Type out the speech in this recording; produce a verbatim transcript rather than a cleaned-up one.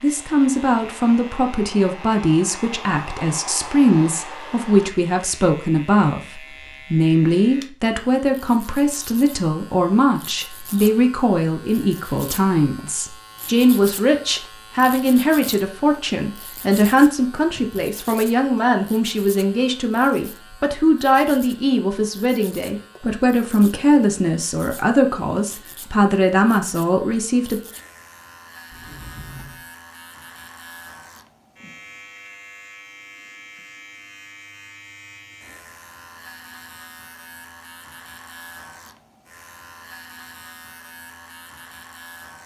This comes about from the property of bodies which act as springs, of which we have spoken above, namely, that whether compressed little or much, they recoil in equal times. Jane was rich, having inherited a fortune and a handsome country place from a young man whom she was engaged to marry, but who died on the eve of his wedding day. But whether from carelessness or other cause, Padre Damaso received a